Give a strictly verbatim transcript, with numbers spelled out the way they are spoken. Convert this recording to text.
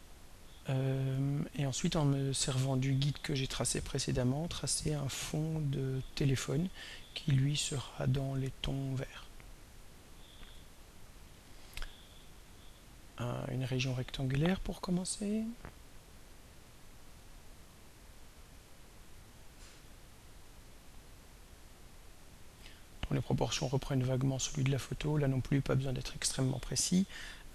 Euh, et ensuite, en me servant du guide que j'ai tracé précédemment, tracer un fond de téléphone qui lui sera dans les tons verts. Un, une région rectangulaire pour commencer. Les proportions reprennent vaguement celui de la photo, là non plus pas besoin d'être extrêmement précis.